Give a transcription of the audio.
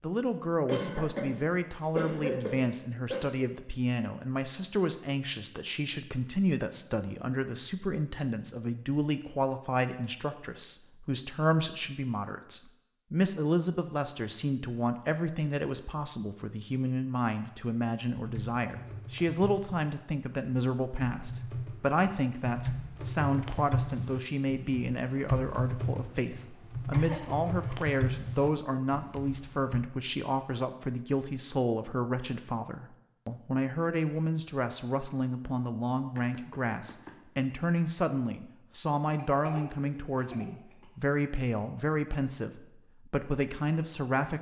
The little girl was supposed to be very tolerably advanced in her study of the piano, and my sister was anxious that she should continue that study under the superintendence of a duly qualified instructress, whose terms should be moderate. Miss Elizabeth Lester seemed to want everything that it was possible for the human mind to imagine or desire. She has little time to think of that miserable past, but I think that, sound Protestant though she may be in every other article of faith, amidst all her prayers, those are not the least fervent which she offers up for the guilty soul of her wretched father. When I heard a woman's dress rustling upon the long rank grass, and turning suddenly, saw my darling coming towards me, very pale, very pensive, but with a kind of seraphic